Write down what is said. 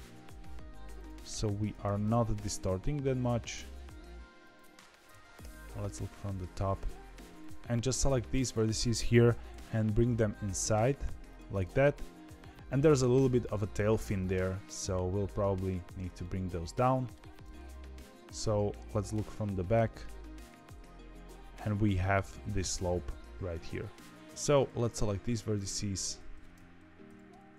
So we are not distorting that much. Let's look from the top and just select these vertices here and bring them inside like that. And there's a little bit of a tail fin there, so we'll probably need to bring those down. So let's look from the back, and we have this slope right here. So let's select these vertices